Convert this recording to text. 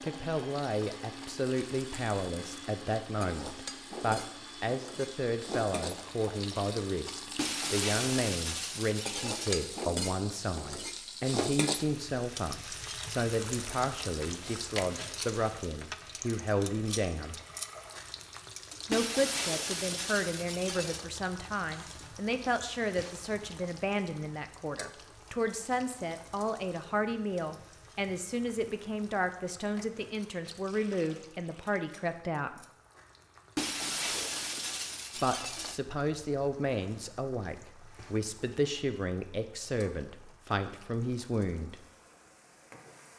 Capel lay absolutely powerless at that moment, but as the third fellow caught him by the wrist, the young man wrenched his head on one side and heaved himself up so that he partially dislodged the ruffian who held him down. No footsteps had been heard in their neighborhood for some time, and they felt sure that the search had been abandoned in that quarter. Towards sunset, all ate a hearty meal, and as soon as it became dark, the stones at the entrance were removed and the party crept out. But suppose the old man's awake, whispered the shivering ex-servant, faint from his wound.